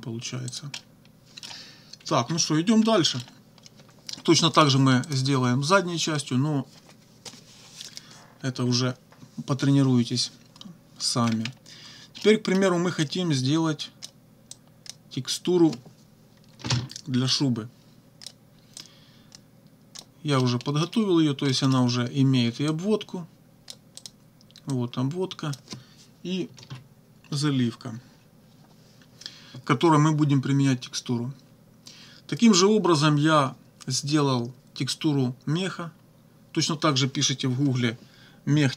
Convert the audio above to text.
получается. Так, ну что, идем дальше. Точно так же мы сделаем задней частью, но это уже потренируйтесь сами. Теперь, к примеру, мы хотим сделать текстуру для шубы. Я уже подготовил ее, то есть она уже имеет и обводку. Вот обводка и заливка, к которой мы будем применять текстуру. Таким же образом я сделал текстуру меха. Точно так же пишите в гугле мех